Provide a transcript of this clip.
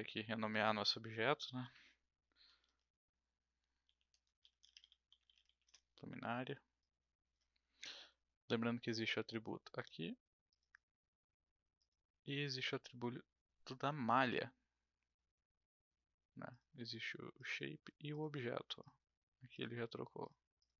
Aqui renomear nosso objeto, né? Luminária. Lembrando que existe o atributo aqui. E existe o atributo da malha. Né? Existe o shape e o objeto. Ó. Aqui ele já trocou.